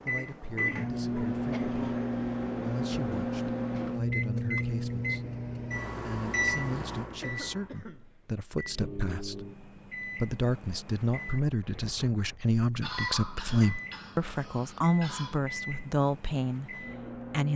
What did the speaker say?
The light appeared and disappeared frequently, while as she watched, it glided under her casements, and at the same instant she was certain that a footstep passed, but the darkness did not permit her to distinguish any object except the flame. Freckles almost burst with dull pain, and